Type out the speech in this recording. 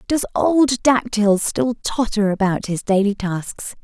Does old Dactyl still totter about his daily tasks,